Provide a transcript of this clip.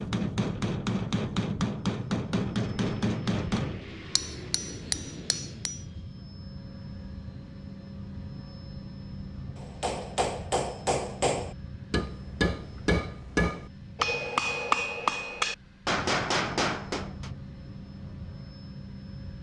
(no speech)